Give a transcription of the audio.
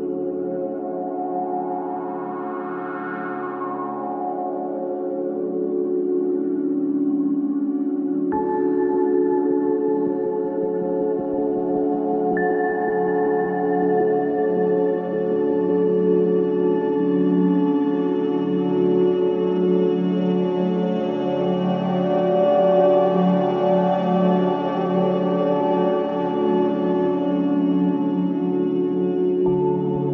(no speech)